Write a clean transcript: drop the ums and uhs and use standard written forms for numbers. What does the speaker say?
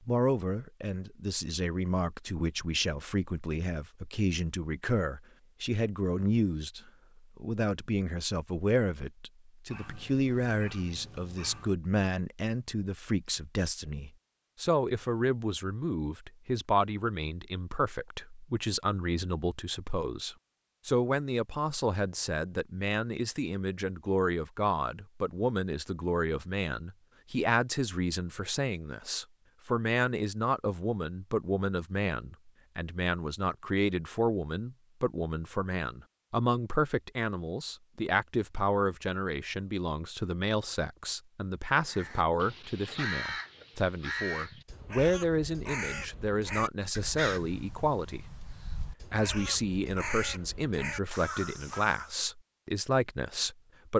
Moreover, and this is a remark to which we shall frequently have occasion to recur, she had grown used, without being herself aware of it, to the peculiarities of this good man and to the freaks of destiny. So if a rib was removed, his body remained imperfect, which is unreasonable to suppose. So when the apostle had said that man is the image and glory of God, but woman is the glory of man, he adds his reason for saying this. For man is not of woman, but woman of man, and man was not created for woman, but woman for man. Among perfect animals, the active power of generation belongs to the male sex, and the passive power to the female. 74. Where there is an image, there is not necessarily equality. As we see in a person's image reflected in a glass, is likeness, but